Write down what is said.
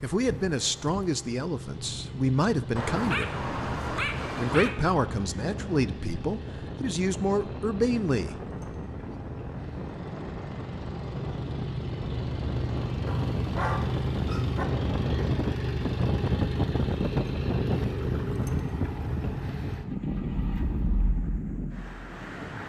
If we had been as strong as the elephants, we might have been kinder. When great power comes naturally to people, it is used more urbanely.